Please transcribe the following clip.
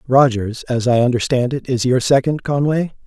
Rogers, as I understand it, is your second, Conway?